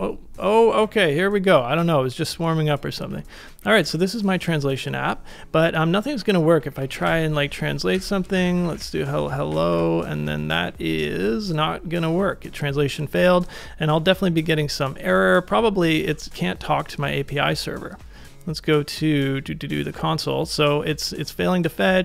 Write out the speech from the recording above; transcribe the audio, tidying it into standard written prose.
okay, here we go. I don't know, it was just swarming up or something. All right, so this is my translation app, but nothing's gonna work if I try and like translate something. Let's do hello, and then that is not gonna work. Translation failed, and I'll definitely be getting some error. Probably it can't talk to my API server. Let's go to the console. So it's failing to fetch.